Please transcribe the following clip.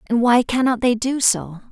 And why cannot they do so?